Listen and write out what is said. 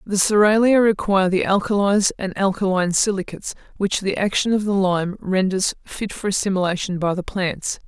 The cerealia require the alkalis and alkaline silicates, which the action of the lime renders fit for assimilation by the plants.